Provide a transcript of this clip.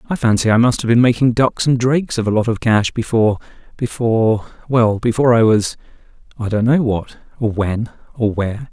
I fancy I must have been making ducks and drakes of a lot of cash before I was, I don't know what, or when, or where.